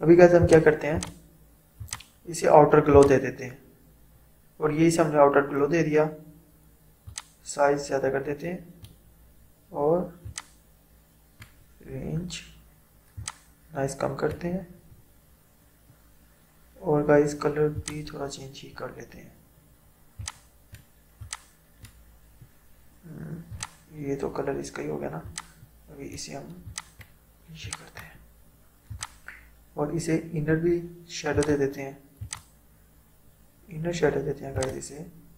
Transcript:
अभी गाइस हम क्या करते हैं, इसे आउटर ग्लो दे देते हैं और ये इसे हमने आउटर ग्लो दे दिया। साइज ज़्यादा कर देते हैं और रेंज नाइस कम करते हैं और गाइस कलर भी थोड़ा चेंज ही कर लेते हैं। ये तो कलर इसका ही हो गया ना, अभी इसे हम ये करते हैं और इसे इनर भी शेडो दे देते हैं। इनर शेडो देते हैं गाइस इसे